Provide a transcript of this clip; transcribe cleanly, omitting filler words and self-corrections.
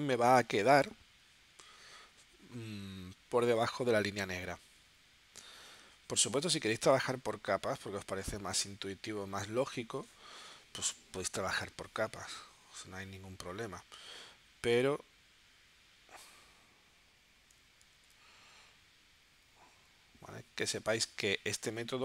me va a quedar por debajo de la línea negra. Por supuesto, si queréis trabajar por capas, porque os parece más intuitivo, más lógico, pues podéis trabajar por capas, o sea, no hay ningún problema. Pero ¿vale? Que sepáis que este método